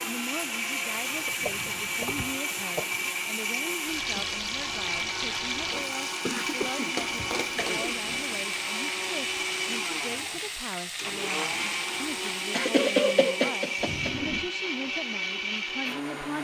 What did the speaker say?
In the morning he dyed his face of the same hue as her, and arraying himself in her garb, taking her veil, blood necklaces all round her waist, and his kiss, went straight to the palace of the Lion. Mrs. was the magician went at night, and plunging upon